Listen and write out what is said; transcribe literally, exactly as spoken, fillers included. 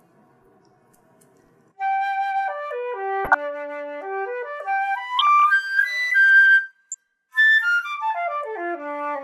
(no speech)